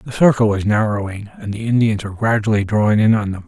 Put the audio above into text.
The circle was narrowing, and the Indians were gradually drawing in on them.